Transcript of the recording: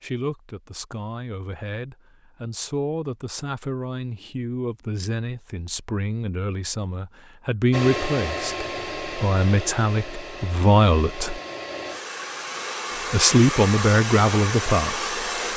She looked at the sky overhead and saw that the sapphirine hue of the zenith in spring and early summer had been replaced by a metallic violet. Asleep on the bare gravel of the path,